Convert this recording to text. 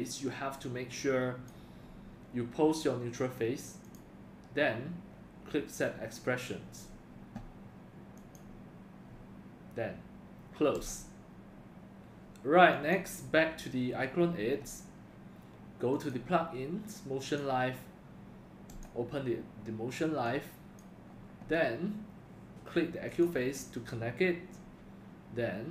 is you have to make sure you post your neutral face, then click set expressions, then close. Right, next back to the iClone 8, go to the plugins, Motion Live, open the Motion Live, then click the AccuFace to connect it, then